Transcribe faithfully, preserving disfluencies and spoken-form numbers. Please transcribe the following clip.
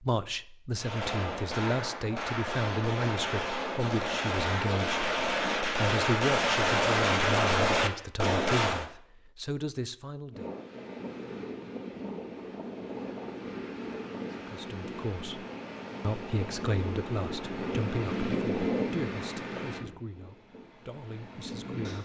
March the seventeenth is the last date to be found in the manuscript on which she was engaged. And as the watch of the drowned man indicates the time of his death, so does this final date. Custom, of course. Oh, he exclaimed at last, jumping up before. Dearest Missus Greenow, darling Missus Greenow,